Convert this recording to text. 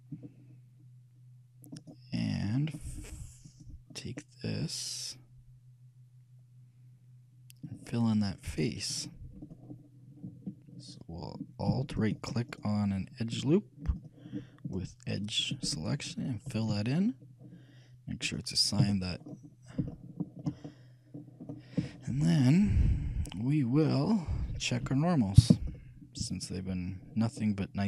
And take this and fill in that face. So we'll Alt right click on an edge loop with edge selection and fill that in. Make sure it's assigned that. And then we will check our normals since they've been nothing but nice.